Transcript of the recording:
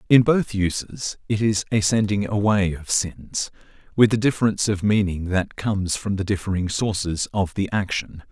In both uses, it is a sending away of sins, with the difference of meaning that comes from the differing sources of the action.